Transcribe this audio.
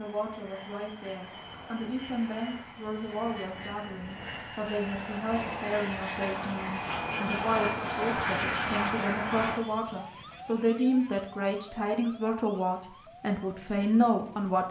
The water was right there, on the eastern bank were the warriors gathering, but they had beheld the faring of great men, and the voice of Wolfgebek came to them across the water, so they deemed that great tidings were toward, and would fain know on what